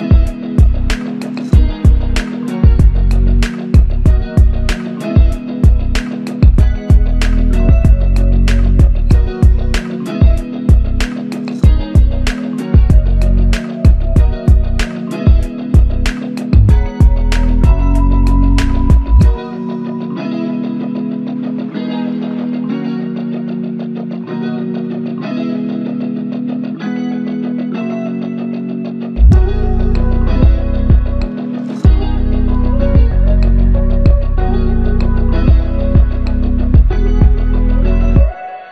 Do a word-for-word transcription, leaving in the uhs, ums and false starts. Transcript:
(no speech)